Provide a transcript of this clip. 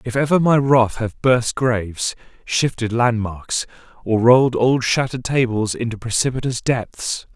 If ever my wrath have burst graves, shifted landmarks, or rolled old shattered tables into precipitous depths,